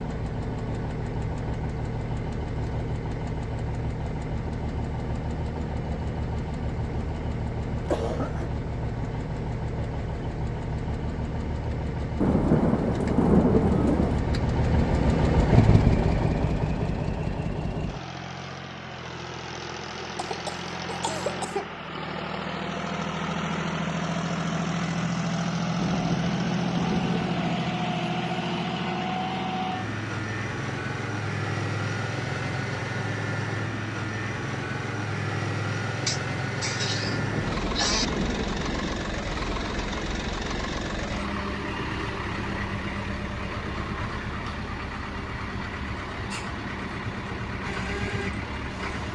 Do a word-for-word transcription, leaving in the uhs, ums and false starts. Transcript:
(no speech)